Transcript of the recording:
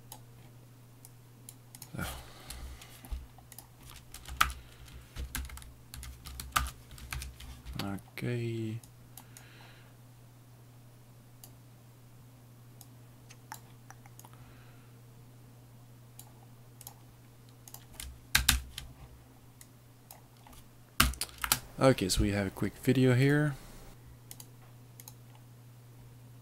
So. Okay. Okay, so we have a quick video here.